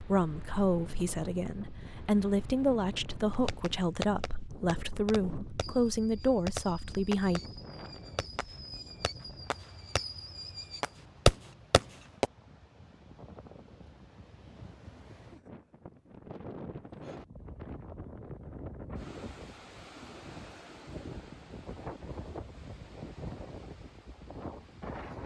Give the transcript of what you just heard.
"Rum Cove," he said again, and lifting the latch to the hook which held it up, left the room, closing the door softly behind him.